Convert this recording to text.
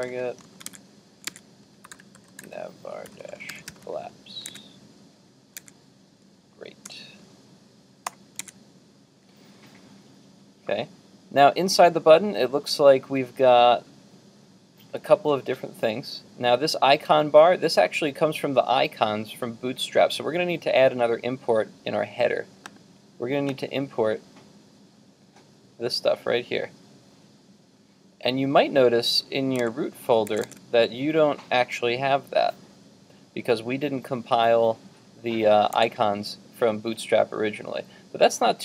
target, navbar dash collapse. Great. Okay. Now inside the button, it looks like we've got a couple of different things. Now this icon bar, this actually comes from the icons from Bootstrap, so we're going to need to add another import in our header. We're going to need to import this stuff right here. And you might notice in your root folder that you don't actually have that because we didn't compile the icons from Bootstrap originally. But that's not